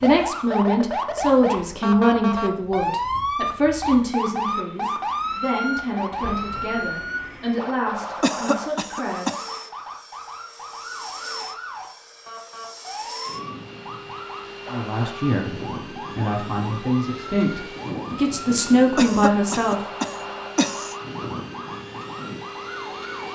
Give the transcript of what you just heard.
The next moment, soldiers came running through the wood, at first in 2s and 3s, then 10 or 20 together, and at last, in such crowds, last year, and I find the thing's extinct. It's the Snow Queen by herself.